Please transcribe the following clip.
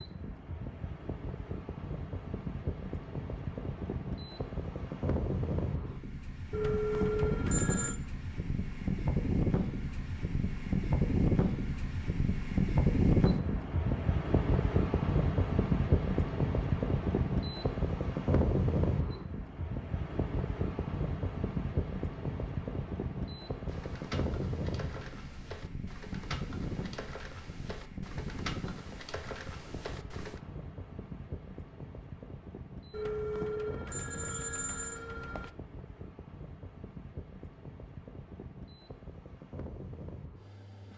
(no speech)